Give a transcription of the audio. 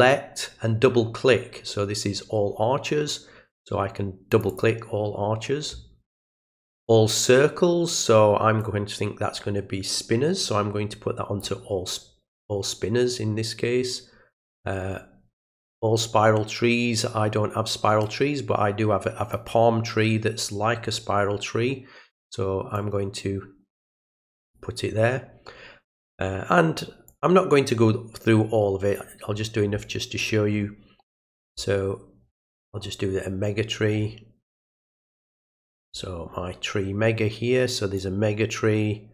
select and double click. So this is all archers. So I can double click all archers. All circles. So I'm going to think that's going to be spinners. So I'm going to put that onto all spinners in this case. All spiral trees. I don't have spiral trees, but I do have a palm tree that's like a spiral tree. So I'm going to put it there. And I'm not going to go through all of it. I'll just do enough just to show you. So I'll just do a mega tree. So my tree mega here. So there's a mega tree.